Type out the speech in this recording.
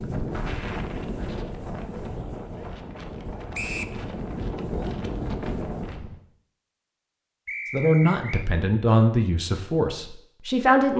that are not dependent on the use of force. She found it